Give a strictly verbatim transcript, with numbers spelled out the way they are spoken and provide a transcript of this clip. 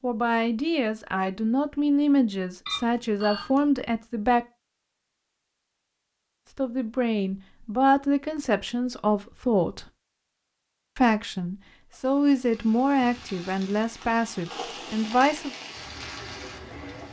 For by ideas, I do not mean images such as are formed at the back of the brain, but the conceptions of thought. Faction. So is it more active and less passive, and vice